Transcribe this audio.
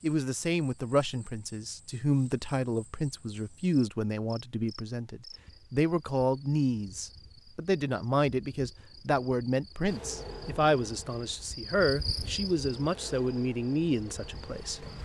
It was the same with the Russian princes, to whom the title of prince was refused when they wanted to be presented. They were called knees, but they did not mind it because that word meant prince. If I was astonished to see her, she was as much so in meeting me in such a place.